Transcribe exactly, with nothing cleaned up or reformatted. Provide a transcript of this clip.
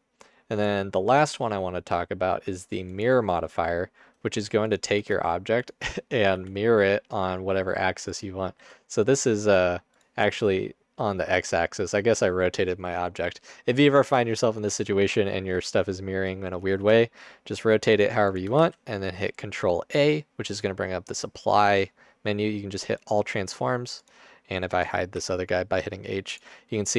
And then the last one I want to talk about is the mirror modifier, which is going to take your object and mirror it on whatever axis you want. So this is uh, actually on the x-axis. I guess I rotated my object. If you ever find yourself in this situation and your stuff is mirroring in a weird way, just rotate it however you want and then hit Control A, which is going to bring up the supply menu. You can just hit all transforms. And if I hide this other guy by hitting H, you can see